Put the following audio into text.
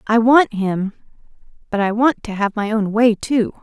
I want him, but I want to have my own way too.